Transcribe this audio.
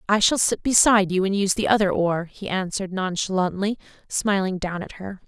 "I shall sit beside you and use the other oar," he answered nonchalantly, smiling down at her.